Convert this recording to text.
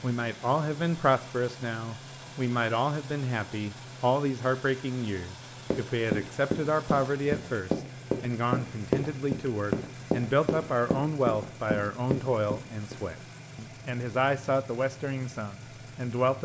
We might all have been prosperous now. We might all have been happy all these heartbreaking years if we had accepted our poverty at first and gone contentedly to work and built up our own wealth by our own toil and sweat." And his eye sought the westering sun and dwelt